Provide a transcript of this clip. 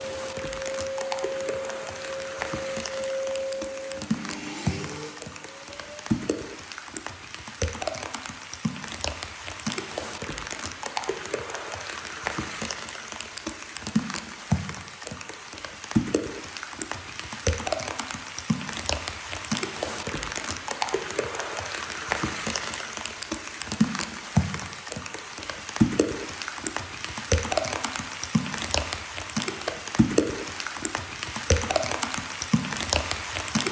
(no speech)